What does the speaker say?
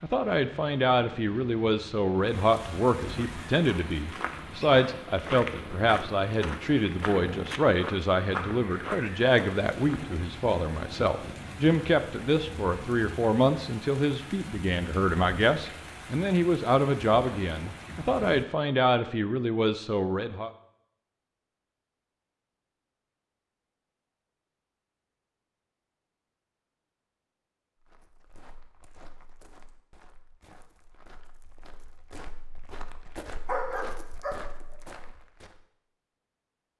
I thought I'd find out if he really was so red-hot to work as he pretended to be. Besides, I felt that perhaps I hadn't treated the boy just right, as I had delivered quite a jag of that wheat to his father myself. Jim kept at this for 3 or 4 months until his feet began to hurt him, I guess, and then he was out of a job again. I thought I'd find out if he really was so red-hot.